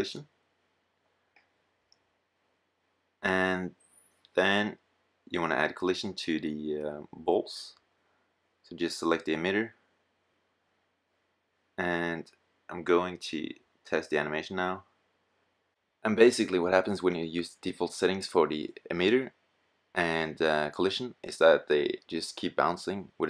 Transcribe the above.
and then you want to add collision to the bolts. So just select the emitter, and I'm going to test the animation now. And basically what happens when you use the default settings for the emitter and collision is that they just keep bouncing with